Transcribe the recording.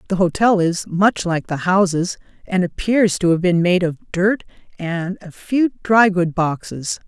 The hotel is much like the houses and appears to have been made of dirt and a few dry goods boxes.